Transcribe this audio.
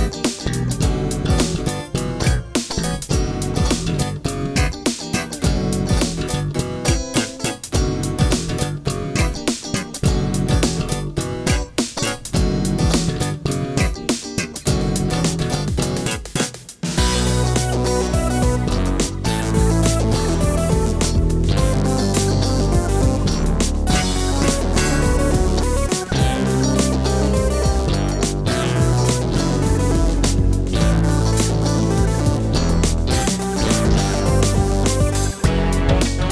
(no speech)